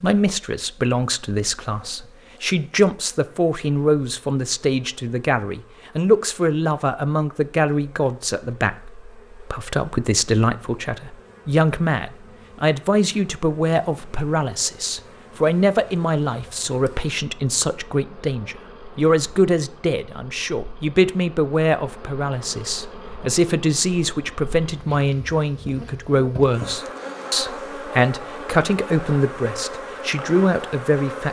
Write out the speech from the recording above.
My mistress belongs to this class. She jumps the 14 rows from the stage to the gallery and looks for a lover among the gallery gods at the back. Puffed up with this delightful chatter, young man, I advise you to beware of paralysis, for I never in my life saw a patient in such great danger. You're as good as dead, I'm sure. You bid me beware of paralysis, as if a disease which prevented my enjoying you could grow worse. And, cutting open the breast, she drew out a very fat